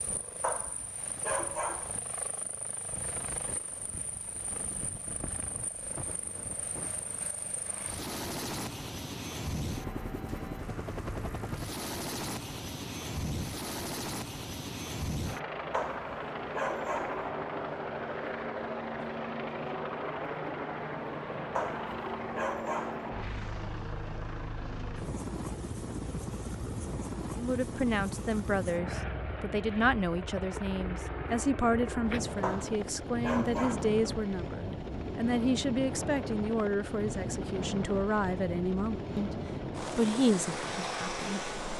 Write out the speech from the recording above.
Would have pronounced them brothers, but they did not know each other's names. As he parted from his friends, he exclaimed that his days were numbered, and that he should be expecting the order for his execution to arrive at any moment. But he isn't happy.